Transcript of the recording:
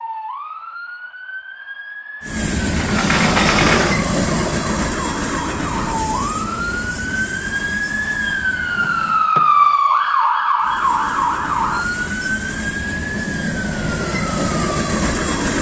(no speech)